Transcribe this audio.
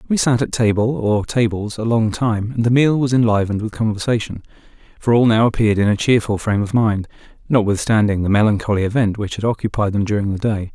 We sat at table, or tables, a long time, and the meal was enlivened with conversation, for all now appeared in a cheerful frame of mind, notwithstanding the melancholy event which had occupied them during the day.